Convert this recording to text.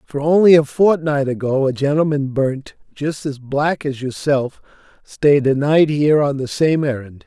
For only a fortnight ago, a gentleman burnt, just as black as yourself, stayed a night here on the same errand.